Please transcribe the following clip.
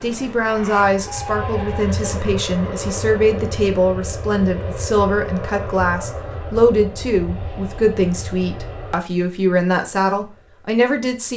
Stacy Brown's eyes sparkled with anticipation as he surveyed the table resplendent with silver and cut glass, loaded, too, with good things to eat. "Off you if you were in that saddle. I never did see